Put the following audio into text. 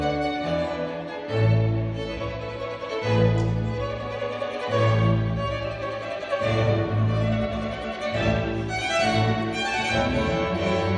(no speech)